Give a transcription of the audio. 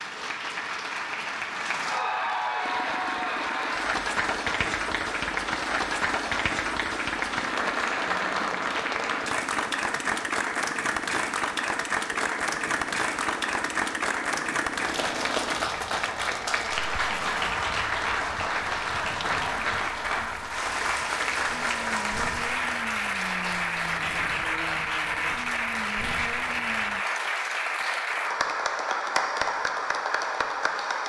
(no speech)